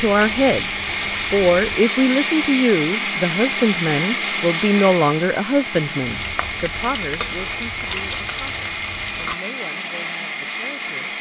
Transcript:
to our heads. For if we listen to you, the husbandman will be no longer a husbandman. The potter will cease to be a potter, and no one will have the pleasure